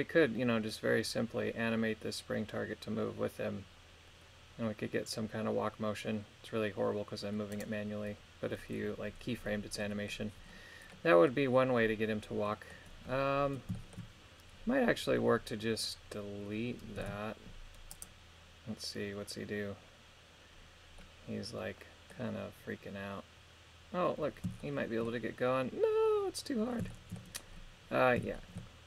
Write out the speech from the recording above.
We could, you know, just very simply animate this spring target to move with him. And we could get some kind of walk motion. It's really horrible because I'm moving it manually. But if you like keyframed its animation, that would be one way to get him to walk. Might actually work to just delete that. Let's see, what's he do? He's like kind of freaking out. Oh, look, he might be able to get going. No, it's too hard. Yeah.